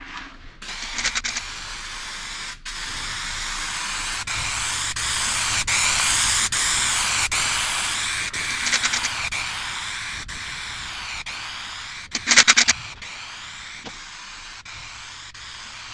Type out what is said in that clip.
(no speech)